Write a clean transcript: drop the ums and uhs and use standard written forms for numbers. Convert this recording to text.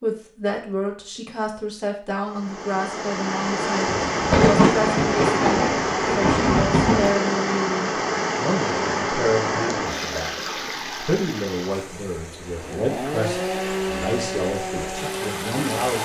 With that word, she cast herself down on the grass by the monk's head. It was pleasantly sweet, for she was very weary. One day, a pair of hens came back. Pretty little white birds with red crests and nice yellow feet, with one loud